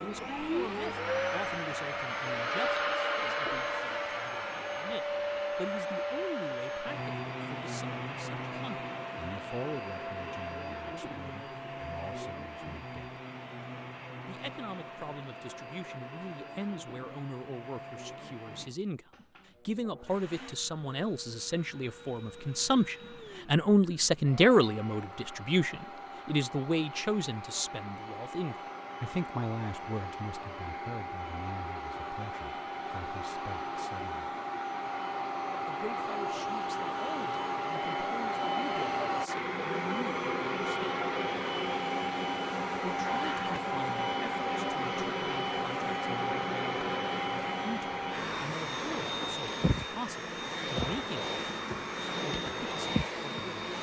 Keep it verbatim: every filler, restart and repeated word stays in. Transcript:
It was pure myth, often resulting in injustice, as every fact would admit, but it was the only way practicable for deciding such conduct. In the forward record generally exploded, and all settlers went dead. The economic problem of distribution really ends where owner or worker secures his income. Giving a part of it to someone else is essentially a form of consumption, and only secondarily a mode of distribution. It is the way chosen to spend the wealth income. I think my last words must have been heard by the man who was approaching, for he stopped suddenly. The great fire sweeps them all down and compels the rebuild of the city in a new understanding. We try to confine our efforts to interpret contracts made by the and therefore, so far as possible, to making